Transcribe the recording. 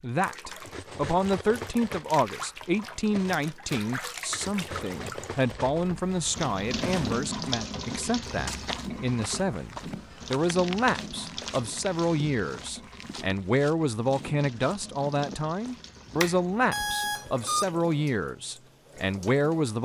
that upon the 13th of August, 1819, something had fallen from the sky at Amherst, except that, in the 7th, there was a lapse of several years. And where was the volcanic dust all that time? There was a lapse of several years. And where was the